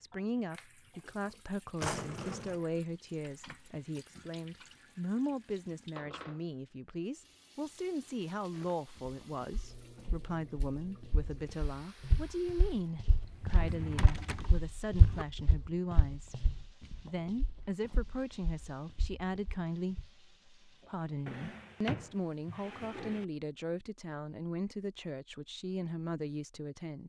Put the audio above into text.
Springing up, he clasped her close and kissed away her tears as he exclaimed, "No more business marriage for me, if you please." "We'll soon see how lawful it was," replied the woman with a bitter laugh. "What do you mean?" cried Alida, with a sudden flash in her blue eyes. Then, as if reproaching herself, she added kindly, "Pardon me." Next morning, Holcroft and Alida drove to town and went to the church which she and her mother used to attend.